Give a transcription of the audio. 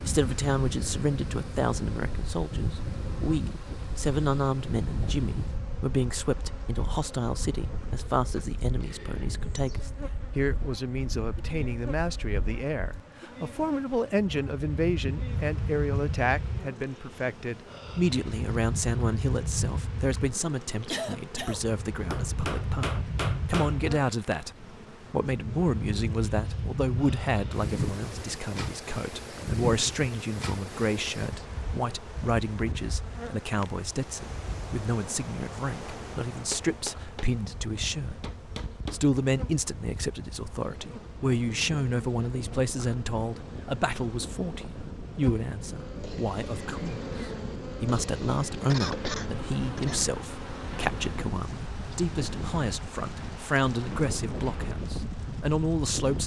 Instead of a town which had surrendered to 1,000 American soldiers, we, 7 unarmed men and Jimmy, were being swept into a hostile city as fast as the enemy's ponies could take us. Here was a means of obtaining the mastery of the air. A formidable engine of invasion and aerial attack had been perfected. Immediately around San Juan Hill itself, there has been some attempt made to preserve the ground as a public park. Come on, get out of that! What made it more amusing was that, although Wood had, like everyone else, discarded his coat and wore a strange uniform of grey shirt, white riding breeches, and a cowboy Stetson, with no insignia of rank, not even strips pinned to his shirt. Still, the men instantly accepted his authority. Were you shown over one of these places and told, a battle was fought here, you would answer, why, of course. He must at last own up that he himself captured Coamo, the deepest, highest front, frowned an aggressive blockhouse, and on all the slopes